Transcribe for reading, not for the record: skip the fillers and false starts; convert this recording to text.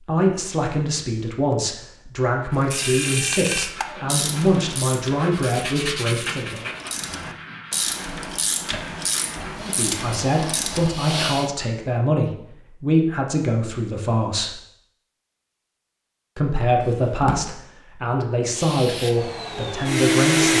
I slackened speed at once, drank my tea in sips, and munched my dry bread with great finger. I said, but I can't take their money. We had to go through the farce. Compared with the past, and they sighed for the tender grace